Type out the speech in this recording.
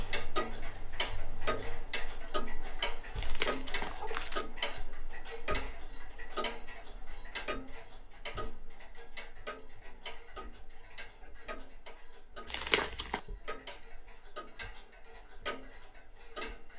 (no speech)